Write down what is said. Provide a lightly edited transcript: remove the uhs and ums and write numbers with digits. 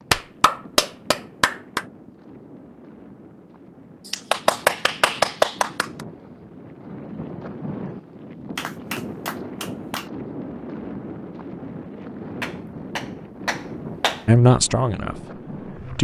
I'm not strong enough.